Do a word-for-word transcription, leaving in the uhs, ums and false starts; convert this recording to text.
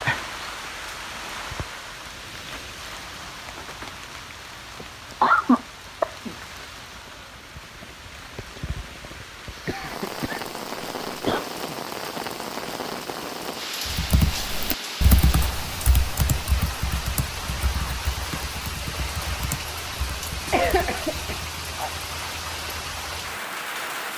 (no speech)